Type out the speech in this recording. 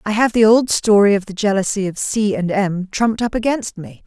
I have the old story of the jealousy of C and M trumped up against me.